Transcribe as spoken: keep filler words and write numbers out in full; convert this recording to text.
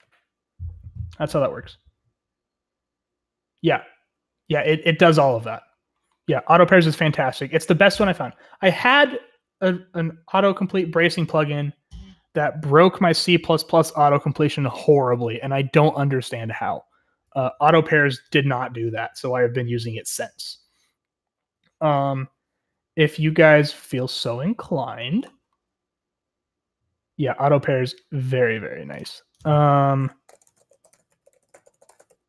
That's how that works. Yeah. Yeah, it, it does all of that. Yeah, auto pairs is fantastic. It's the best one I found. I had a, an autocomplete bracing plugin that broke my C plus plus auto completion horribly, and I don't understand how. Uh, auto pairs did not do that, so I have been using it since. Um, if you guys feel so inclined, yeah, auto pairs very very nice. Um,